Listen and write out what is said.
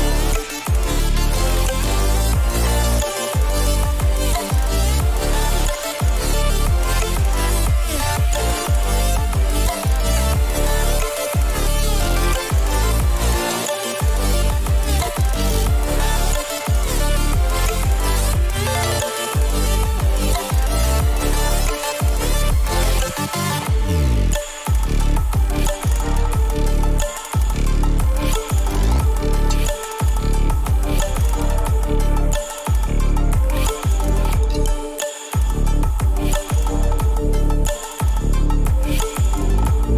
(no speech)